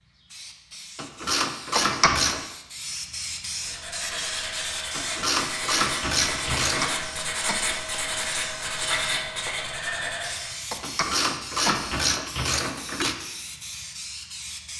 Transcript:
(no speech)